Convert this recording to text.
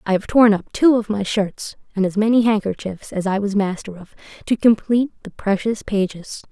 I have torn up 2 of my shirts and as many handkerchiefs as I was master of to complete the precious pages.